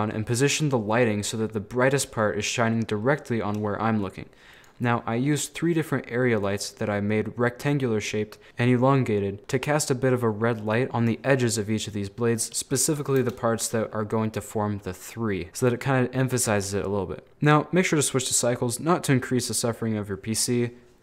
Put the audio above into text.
and position the lighting so that the brightest part is shining directly on where I'm looking. Now, I used 3 different area lights that I made rectangular shaped and elongated to cast a bit of a red light on the edges of each of these blades, specifically the parts that are going to form the 3, so that it kind of emphasizes it a little bit. Now, make sure to switch to cycles, not to increase the suffering of your PC,